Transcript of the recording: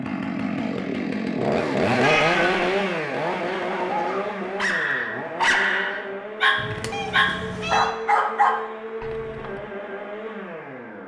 (no speech)